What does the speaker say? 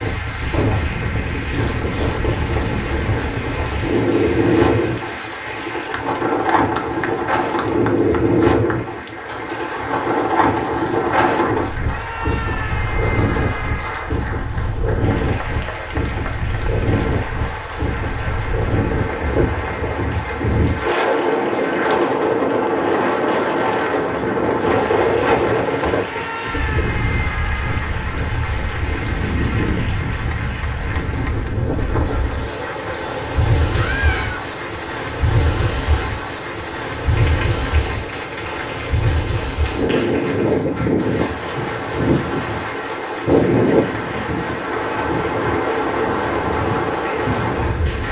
(no speech)